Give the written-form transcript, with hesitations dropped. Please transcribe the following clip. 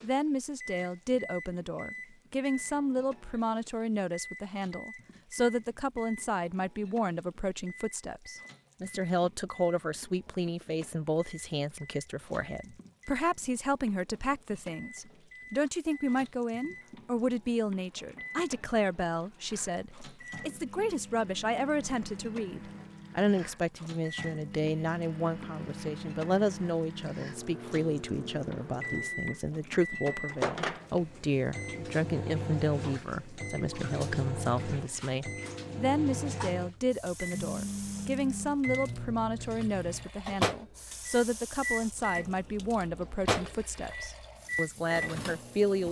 Then Mrs. Dale did open the door, giving some little premonitory notice with the handle, so that the couple inside might be warned of approaching footsteps. Mr. Hill took hold of her sweet, pleading face in both his hands and kissed her forehead. Perhaps he's helping her to pack the things. Don't you think we might go in? Or would it be ill-natured? I declare, Belle, she said, it's the greatest rubbish I ever attempted to read. I don't expect to convince you in a day, not in one conversation, but let us know each other and speak freely to each other about these things, and the truth will prevail. Oh dear, drunken infidel weaver, said Mr. Hill to himself in dismay. Then Mrs. Dale did open the door, giving some little premonitory notice with the handle, so that the couple inside might be warned of approaching footsteps. Was glad when her filial